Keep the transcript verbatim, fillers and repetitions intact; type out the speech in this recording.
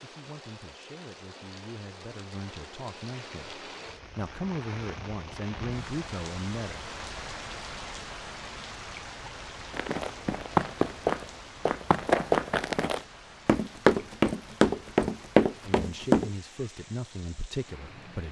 If you want them to share it with you, you had better learn to talk nicely. Now come over here at once and bring Rico and Netta. He was shaking his fist at nothing in particular, but it